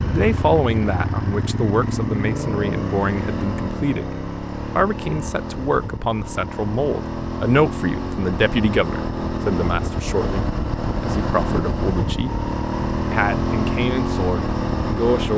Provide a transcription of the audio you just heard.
The day following that on which the works of the masonry and boring had been completed, Barbicane set to work upon the central mold. "A note for you from the deputy governor," said the master shortly, as he proffered a folded sheet. "Hat and cane and sword, and go ashore.